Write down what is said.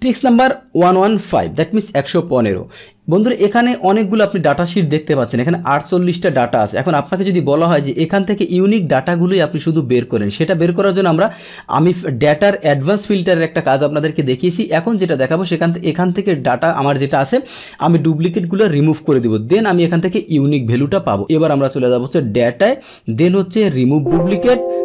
tricks number 115 that means 115 বন্ধুরা এখানে অনেকগুলো আপনি ডাটা শিট দেখতে পাচ্ছেন এখানে 48টা ডাটা আছে এখন আপনাকে যদি বলা হয় যে এখান থেকে ইউনিক ডাটাগুলোই আপনি শুধু বের করেন সেটা বের করার জন্য আমি ডেটার অ্যাডভান্স ফিল্টারের একটা কাজ আপনাদেরকে দেখিয়েছি এখন যেটা দেখাবো এখান থেকে ডাটা আমার যেটা আছে আমি ডুপ্লিকেটগুলো রিমুভ করে দেব দেন আমি এখান থেকে ইউনিক ভ্যালুটা পাবো এবার আমরা চলে যাব হচ্ছে ডেটায় দেন হচ্ছে রিমুভ ডুপ্লিকেট